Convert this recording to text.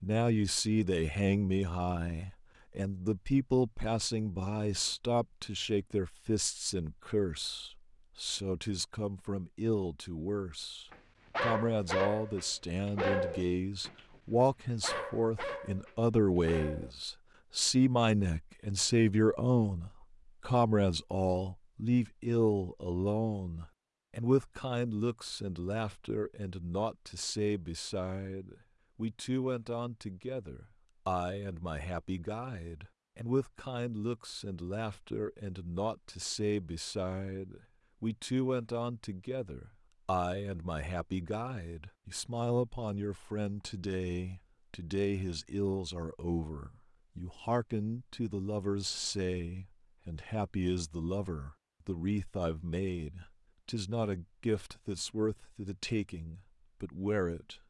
Now you see they hang me high, and the people passing by stop to shake their fists and curse. So 'tis come from ill to worse. Comrades all that stand and gaze, walk henceforth in other ways. See my neck and save your own. Comrades all, leave ill alone. And with kind looks and laughter and naught to say beside, we two went on together, I and my happy guide. And with kind looks and laughter and naught to say beside, we two went on together, I and my happy guide. You smile upon your friend today his ills are over. You hearken to the lovers say, and happy is the lover. The wreath I've made, 'tis not a gift that's worth the taking, but wear it